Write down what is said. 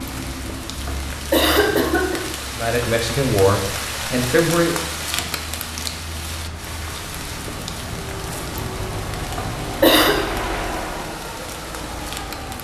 Mexican War. And February...